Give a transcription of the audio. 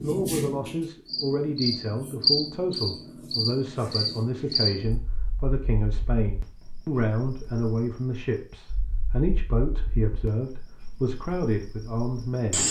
Nor were the losses already detailed the full total of those suffered on this occasion by the King of Spain. Round and away from the ships, and each boat, he observed, was crowded with armed men.